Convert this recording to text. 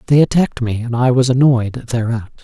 They attacked me, and I was annoyed thereat.